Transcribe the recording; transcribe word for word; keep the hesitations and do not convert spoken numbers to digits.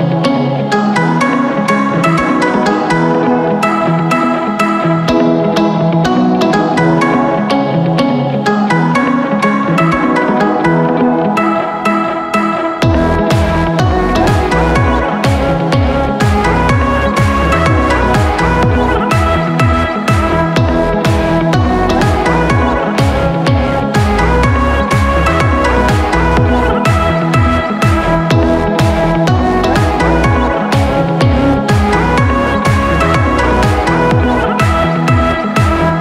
(no speech)